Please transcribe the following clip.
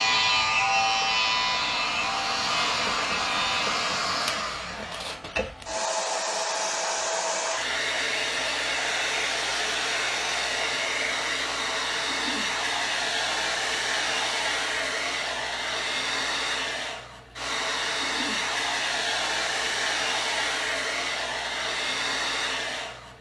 (no speech)